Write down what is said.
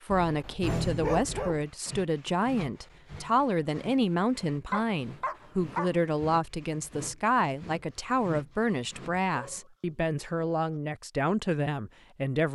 For on a cape to the westward stood a giant, taller than any mountain pine, who glittered aloft against the sky like a tower of burnished brass. He bends her long necks down to them, and every